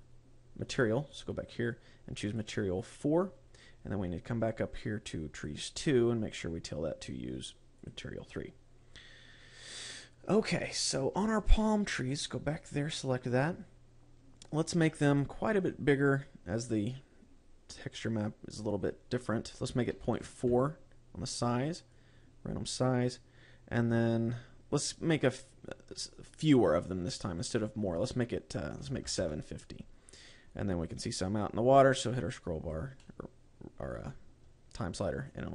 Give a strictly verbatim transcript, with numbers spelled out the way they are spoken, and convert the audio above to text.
material. So go back here and choose material four. And then we need to come back up here to trees two and make sure we tell that to use material three. Okay, so on our palm trees, go back there, select that. Let's make them quite a bit bigger as the texture map is a little bit different. Let's make it zero point four on the size, random size, and then let's make a f fewer of them this time instead of more. Let's make it uh, let's make seven fifty, and then we can see some out in the water. So hit our scroll bar or our uh, time slider and